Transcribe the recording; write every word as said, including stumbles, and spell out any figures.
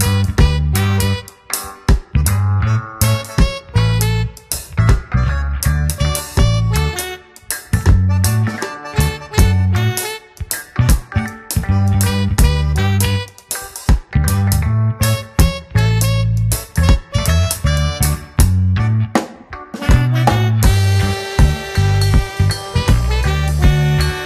(no speech)